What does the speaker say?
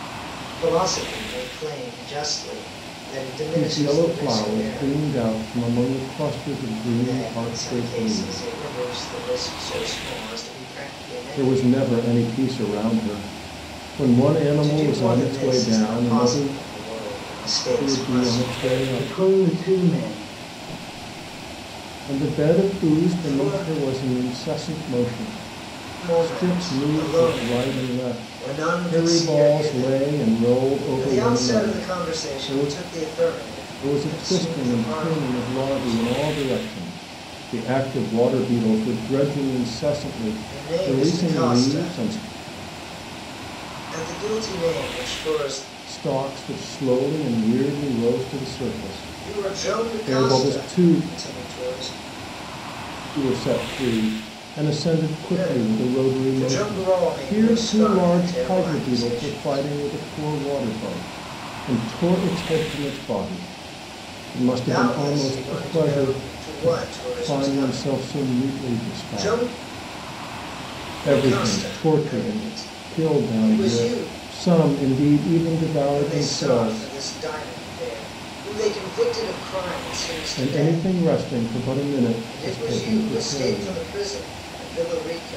philosophy may claim justly that it diminishes the risk of error. Streaming down from among the clusters of green heart-shaped leaves. It reversed the risk so small as to be practically negative. There was never any peace around her. When one animal was on its way down, another would be on its way up. Between the two men. And the bed of booze beneath her was in incessant motion. Strips moved right and left. Hairy balls lay and rolled over one another. There was a twisting and turning of larvae in all directions. The active water beetles were dredging incessantly, releasing leaves and stalks which slowly and weirdly rose to the surface. Air bubbles too were set free and ascended quickly with a rotary motion. Here 2 large tiger beetles were fighting with a poor water bug and tore its head from its body. It must have been almost a pleasure to find oneself so neatly dispatched. Everything tortured and killed down here. Some, indeed, even devoured themselves. And anything resting for but a minute was taken to kill.